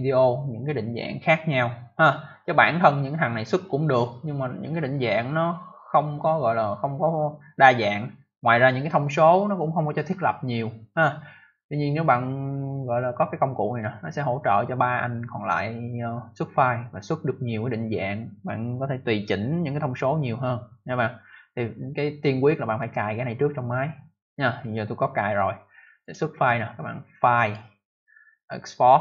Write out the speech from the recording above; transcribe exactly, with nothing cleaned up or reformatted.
video những cái định dạng khác nhau ha. Cho bản thân những thằng này xuất cũng được, nhưng mà những cái định dạng nó không có gọi là không có đa dạng. Ngoài ra những cái thông số nó cũng không có cho thiết lập nhiều ha. Tuy nhiên nếu bạn gọi là có cái công cụ này nè, nó sẽ hỗ trợ cho ba anh còn lại uh, xuất file và xuất được nhiều cái định dạng. Bạn có thể tùy chỉnh những cái thông số nhiều hơn nha bạn. Thì cái tiên quyết là bạn phải cài cái này trước trong máy nha. Hiện giờ tôi có cài rồi. Để xuất file nè các bạn, file export